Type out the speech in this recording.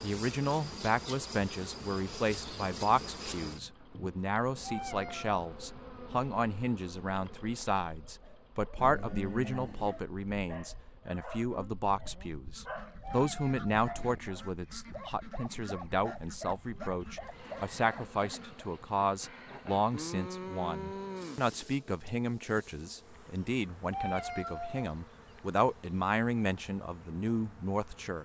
The original backless benches were replaced by box pews with narrow seats like shelves, hung on hinges around three sides, but part of the original pulpit remains and a few of the box pews. Those whom it now tortures with its hot pincers of doubt and self-reproach are sacrificed to a cause long since won. One cannot speak of Hingham churches, indeed one cannot speak of Hingham, without admiring mention of the new North Church.